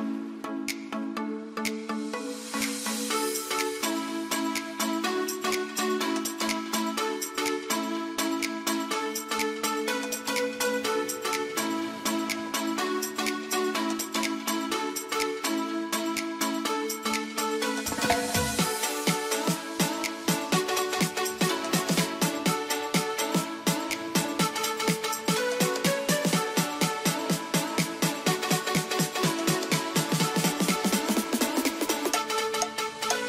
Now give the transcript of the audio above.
(no speech)